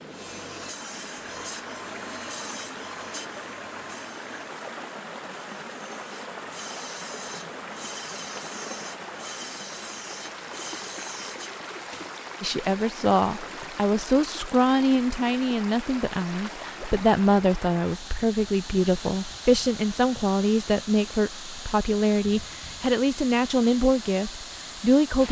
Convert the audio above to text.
She ever saw. I was so scrawny and tiny and nothing but eyes, but that mother thought I was perfectly beautiful, deficient in some qualities that make for popularity, had at least a natural and inborn gift, duly cultivated